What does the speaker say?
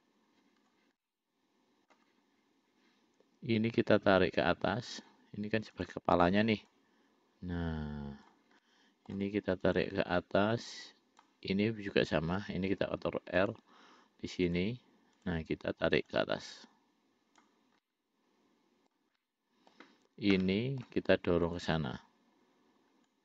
Ini kita tarik ke atas. Ini kan sebagai kepalanya nih. Nah, ini kita tarik ke atas. Ini juga sama. Ini kita Ctrl R di sini. Nah, kita tarik ke atas. Ini kita dorong ke sana.